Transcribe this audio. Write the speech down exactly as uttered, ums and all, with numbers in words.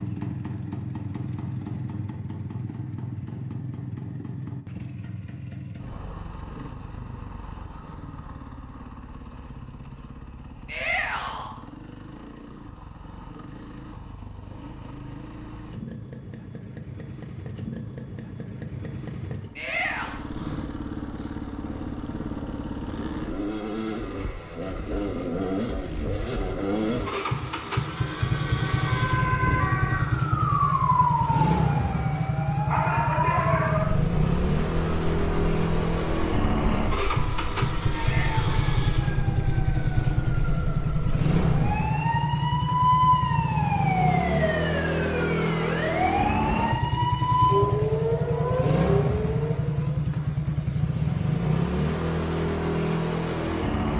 (no speech)